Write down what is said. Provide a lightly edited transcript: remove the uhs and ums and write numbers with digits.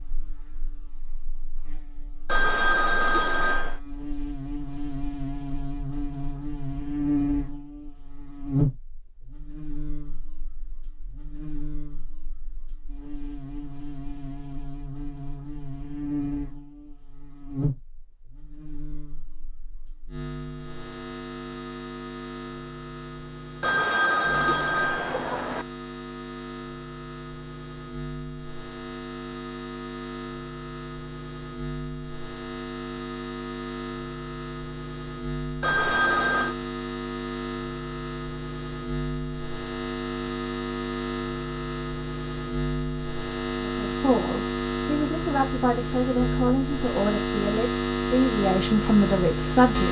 Paul. He was interrupted by the President calling him to order for the alleged deviation from the direct subject.